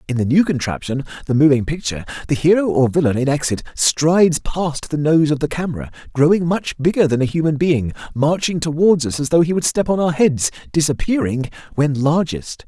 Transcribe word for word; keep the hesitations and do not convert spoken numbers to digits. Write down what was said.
In the new contraption, the moving picture, the hero or villain in Exit strides past the nose of the camera, growing much bigger than a human being, marching towards us as though he would step on our heads, disappearing when largest.